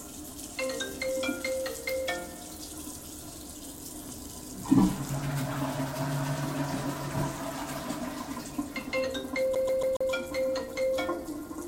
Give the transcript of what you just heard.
(no speech)